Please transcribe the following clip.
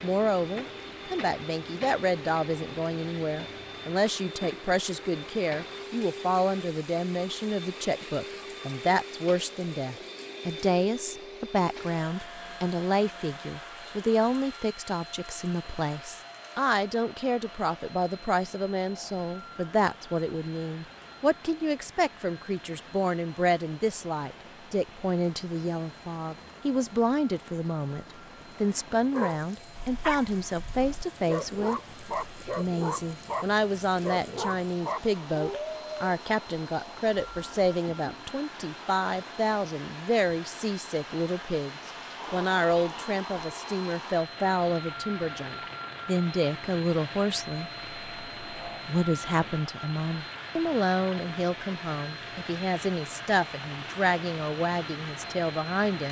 Moreover, come back, Binky, that red daub isn't going anywhere. Unless you take precious good care, you will fall under the damnation of the checkbook, and that's worse than death." A dais, a background, and a lay figure were the only fixed objects in the place. "I don't care to profit by the price of a man's soul, for that's what it would mean. What can you expect from creatures born and bred in this light?" Dick pointed to the yellow fog. He was blinded for the moment, then spun round and found himself face to face with Maisie. "When I was on that Chinese pig boat, our captain got credit for saving about 25,000 very seasick little pigs, when our old tramp of a steamer fell foul of a timber junk." Then Dick, a little hoarsely, "What has happened to Amani?" "Leave him alone and he'll come home, if he has any stuff in him dragging or wagging his tail behind him.